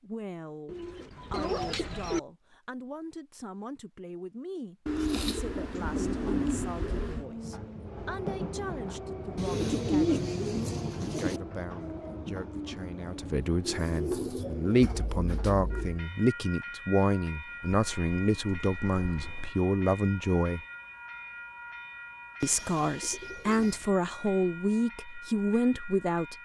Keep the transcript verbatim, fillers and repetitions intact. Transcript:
Well, I was dull and wanted someone to play with me, he said at last in a sulky voice. And I challenged the dog to catch me. He gave a bound, jerked the chain out of Edward's hand, and leaped upon the dark thing, licking it, whining, and uttering little dog moans of pure love and joy. Scars, and for a whole week he went without